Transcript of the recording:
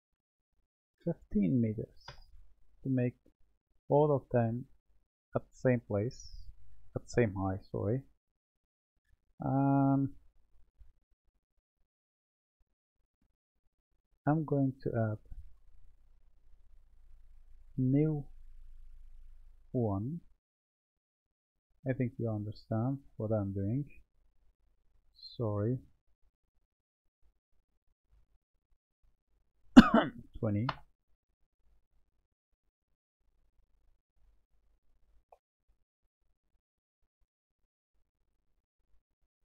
15 meters to make all of them at the same place, at the same height, sorry. I'm going to add new one. I think you understand what I'm doing. Sorry. 20.